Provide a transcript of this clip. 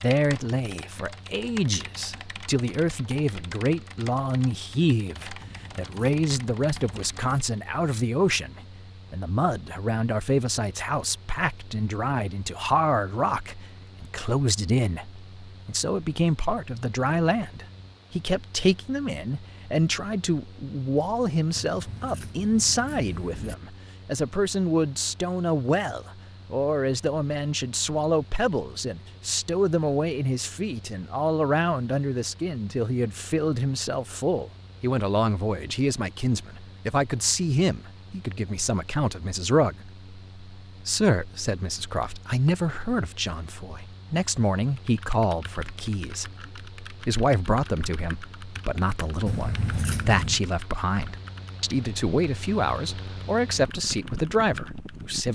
There it lay for ages, till the earth gave a great long heave that raised the rest of Wisconsin out of the ocean, and the mud around our Favosite's house packed and dried into hard rock and closed it in, and so it became part of the dry land. He kept taking them in and tried to wall himself up inside with them, as a person would stone a well, or as though a man should swallow pebbles and stow them away in his feet and all around under the skin till he had filled himself full. He went a long voyage. He is my kinsman. If I could see him, he could give me some account of Mrs. Rugg. Sir, said Mrs. Croft, I never heard of John Foy. Next morning, he called for the keys. His wife brought them to him, but not the little one. That she left behind, either to wait a few hours or accept a seat with the driver, who